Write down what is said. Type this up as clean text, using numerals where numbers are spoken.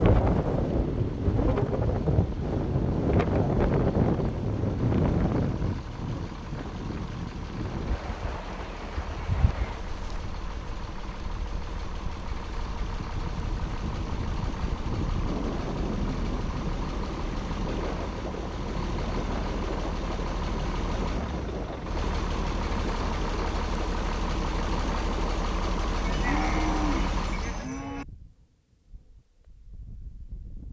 (no speech)